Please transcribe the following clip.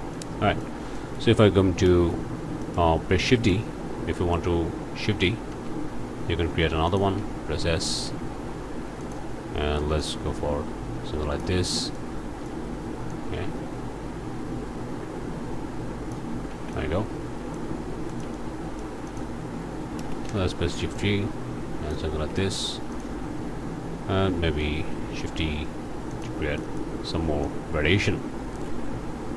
Alright, so if I come to press Shift D, if you want to Shift D, you can create another one, press S, and let's go for something like this. Okay, there you go. Let's press Shift G and something like this, and maybe Shift D to create some more variation.